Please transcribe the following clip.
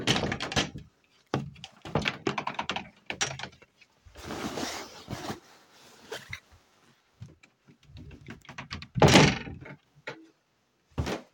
(no speech)